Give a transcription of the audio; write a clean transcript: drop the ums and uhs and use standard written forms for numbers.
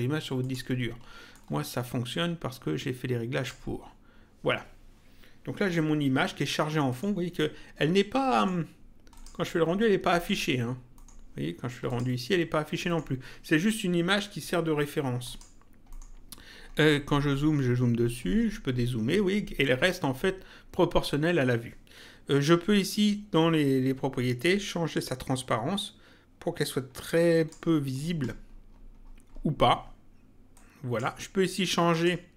l'image sur votre disque dur. Moi, ça fonctionne parce que j'ai fait les réglages pour. Voilà. Donc là, j'ai mon image qui est chargée en fond. Vous voyez qu'elle n'est pas... Quand je fais le rendu, elle n'est pas affichée. Hein. Vous voyez, quand je fais le rendu ici, elle n'est pas affichée non plus. C'est juste une image qui sert de référence. Quand je zoome dessus. Je peux dézoomer, oui, et elle reste en fait proportionnelle à la vue. Je peux ici, dans les propriétés, changer sa transparence pour qu'elle soit très peu visible ou pas. Voilà. Je peux ici changer